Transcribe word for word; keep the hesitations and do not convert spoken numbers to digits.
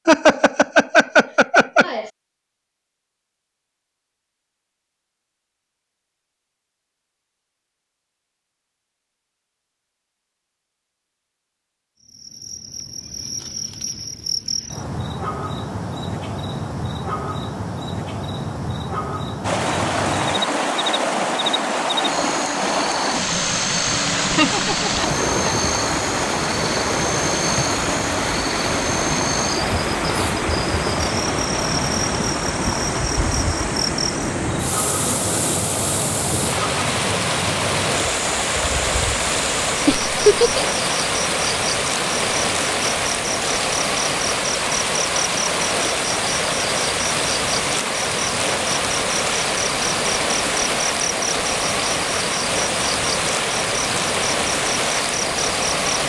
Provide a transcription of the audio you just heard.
Yes.